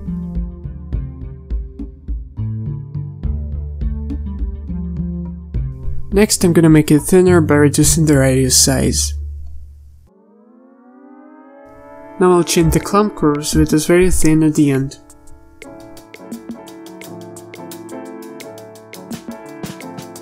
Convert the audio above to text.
Next, I'm gonna make it thinner by reducing the radius size. Now I'll change the clump curve so it is very thin at the end.